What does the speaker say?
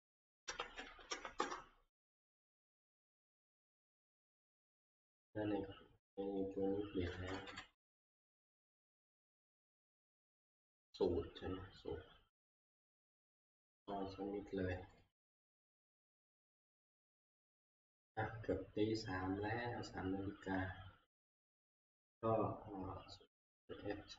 แล้วในตัวนี้เปลี่ยนแล้วสูตรใช่ไหมสูตรสมิธเลยเกือบตี 3แล้ว3 นาฬิกาก็F